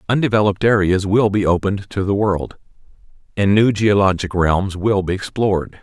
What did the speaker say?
Undeveloped areas will be opened to the world, and new geologic realms will be explored.